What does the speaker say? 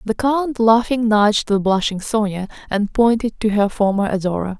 The Count laughing nudged the blushing Sonia and pointed to her former adorer.